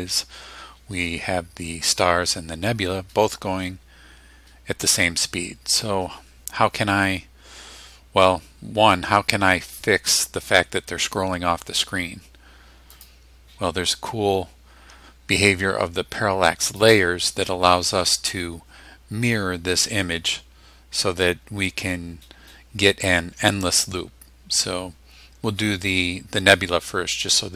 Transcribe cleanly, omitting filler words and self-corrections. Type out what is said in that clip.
is we have the stars and the nebula both going at the same speed. So how can I, well, one, how can I fix the fact that they're scrolling off the screen? Well, there's a cool behavior of the parallax layers that allows us to mirror this image so that we can get an endless loop. So we'll do the nebula first, just so that